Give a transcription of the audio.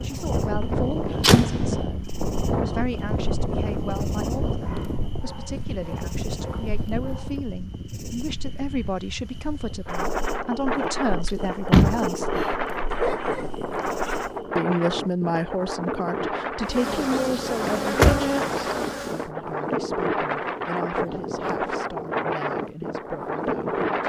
She thought well of all the hands concerned, and was very anxious to behave well by all of them, was particularly anxious to create no ill feeling, and wished that everybody should be comfortable, and on good terms with everybody else. The Englishman, my horse and cart, to take him wheresoever he chanced, he hardly spoken, and offered his half-starved nag and his broken down.